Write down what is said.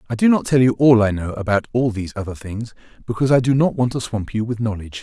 I do not tell you all I know about all these other things, because I do not want to swamp you with knowledge.